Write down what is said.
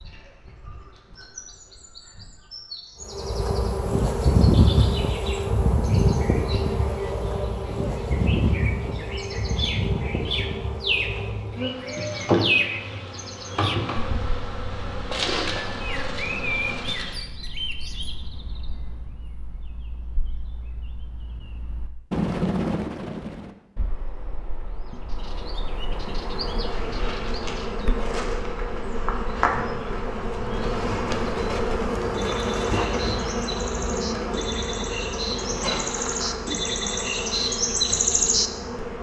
(no speech)